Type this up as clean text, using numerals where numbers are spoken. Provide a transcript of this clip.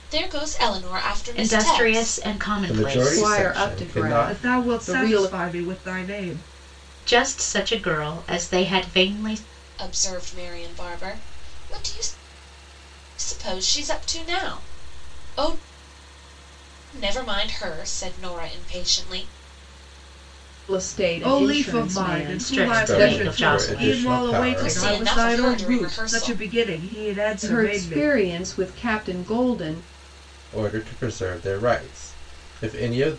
There goes Eleanor after Miss Industrious and commonplace. Squire Upton, that thou wilt satisfy me with thy name. Just such a girl as they had vainly observed Marion Barber. What do you suppose she's up to now? Oh, never mind her, said Nora impatiently. Estate and leaf of mine, and who my pleasure to e'en while awaiting I was thine own root, such a beginning he had answered her experience with Captain Golden. Order to preserve their rights. If any of